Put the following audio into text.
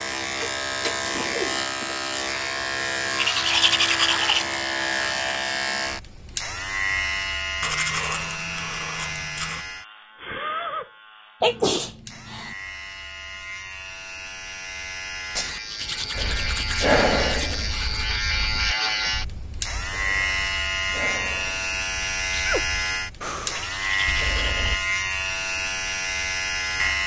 (no speech)